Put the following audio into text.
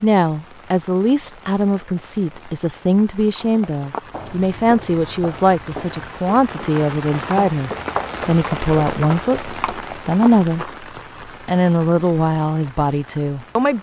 Now, as the least atom of conceit is a thing to be ashamed of, you may fancy what she was like with such a quantity of it inside her. Then he could pull out one foot, then another, and in a little while his body too. Oh, my